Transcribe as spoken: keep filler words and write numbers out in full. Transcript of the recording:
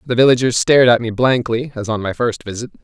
The villagers stared at me blankly, as on my first visit.